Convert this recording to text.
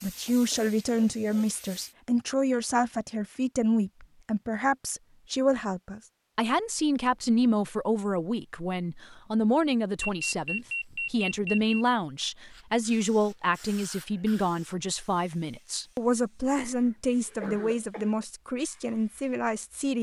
But you shall return to your mistress and throw yourself at her feet and weep, and perhaps she will help us." I hadn't seen Captain Nemo for over a week when, on the morning of the 27th, he entered the main lounge, as usual, acting as if he'd been gone for just 5 minutes. It was a pleasant taste of the ways of the most Christian and civilized city